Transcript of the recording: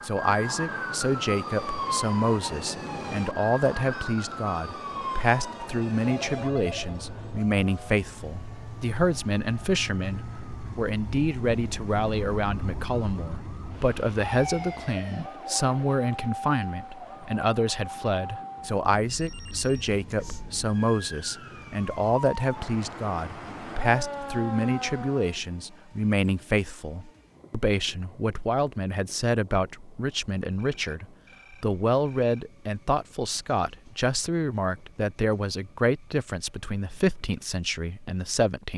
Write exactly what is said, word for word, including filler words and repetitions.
So Isaac, so Jacob, so Moses, and all that have pleased God, passed through many tribulations, remaining faithful. The herdsmen and fishermen were indeed ready to rally around McCollumore, but of the heads of the clan, some were in confinement, and others had fled. So Isaac, so Jacob, so Moses, and all that have pleased God, passed through many tribulations, remaining faithful. Probation, what Wildman had said about Richmond and Richard, the well-read and thoughtful Scott justly remarked that there was a great difference between the fifteenth century and the seventeenth.